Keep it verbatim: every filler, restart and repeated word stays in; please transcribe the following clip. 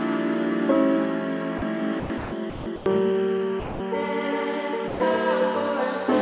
(no speech)